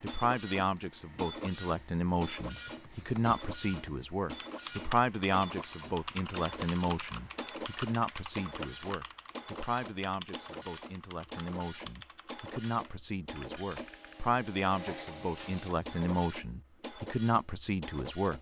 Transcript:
Deprived of the objects of both intellect and emotion, he could not proceed to his work. Deprived of the objects of both intellect and emotion, he could not proceed to his work. Deprived of the objects of both intellect and emotion, he could not proceed to his work. Deprived of the objects of both intellect and emotion, he could not proceed to his work.